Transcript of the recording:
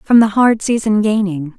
from the hard season gaining.